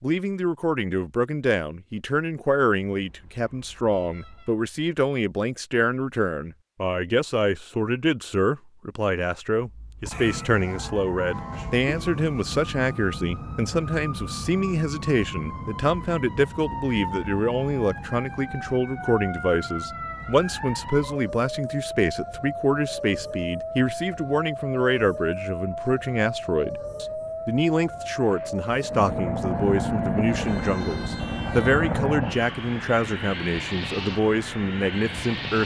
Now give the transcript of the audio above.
Believing the recording to have broken down, he turned inquiringly to Captain Strong, but received only a blank stare in return. "I guess I sorta did, sir," replied Astro, his face turning a slow red. They answered him with such accuracy, and sometimes with seeming hesitation, that Tom found it difficult to believe that they were only electronically controlled recording devices. Once, when supposedly blasting through space at 3/4 space speed, he received a warning from the radar bridge of an approaching asteroid. The knee-length shorts and high stockings of the boys from the Venusian jungles. The vari-colored jacket and trouser combinations of the boys from the magnificent Earth